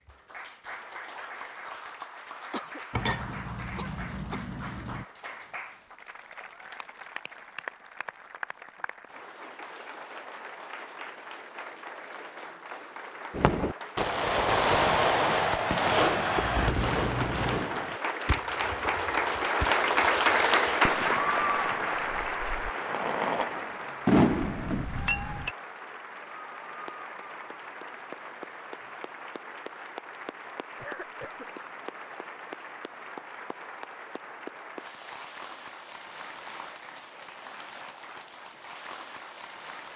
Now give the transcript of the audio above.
(no speech)